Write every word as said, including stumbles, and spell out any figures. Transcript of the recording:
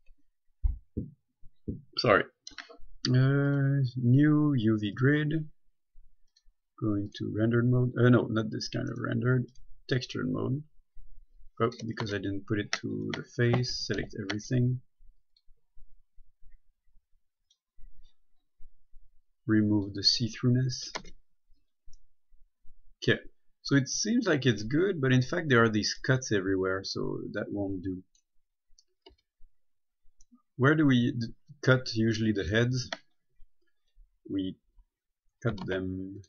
Sorry. Uh, new U V grid. Going to rendered mode. Uh, no, not this kind of rendered. Textured mode. Oh, because I didn't put it to the face. Select everything. Remove the see-throughness. Okay, so it seems like it's good, but in fact there are these cuts everywhere, so that won't do. Where do we cut usually the heads? We cut them